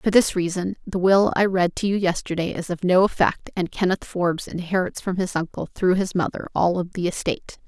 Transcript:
For this reason, the will I read to you yesterday is of no effect, and Kenneth Forbes inherits from his uncle through his mother all of the estate.